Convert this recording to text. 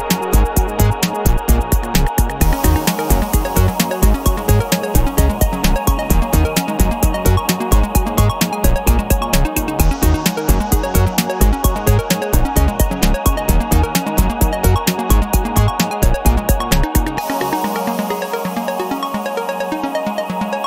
(no speech)